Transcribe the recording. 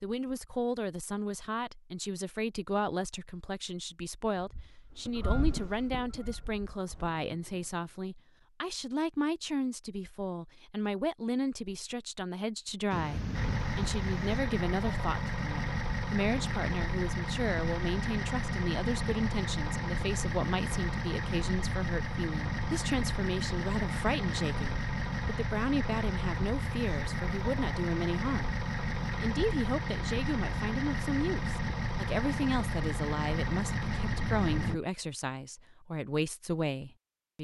The wind was cold or the sun was hot, and she was afraid to go out lest her complexion should be spoiled. She need only to run down to the spring close by and say softly, "I should like my churns to be full, and my wet linen to be stretched on the hedge to dry." And she need never give another thought to the matter. The marriage partner who is mature will maintain trust in the other's good intentions in the face of what might seem to be occasions for hurt feeling. This transformation rather frightened Jacob, but the brownie bade him have no fears, for he would not do him any harm. Indeed, he hoped that Jago might find him of some use. Like everything else that is alive, it must be kept growing through exercise, or it wastes away.